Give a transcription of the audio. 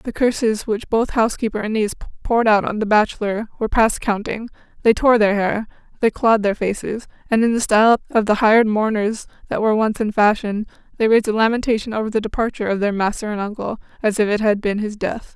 The curses which both housekeeper and niece poured out on the bachelor were past counting. They tore their hair, they clawed their faces, and in the style of the hired mourners that were once in fashion, they raised a lamentation over the departure of their master and uncle, as if it had been his death.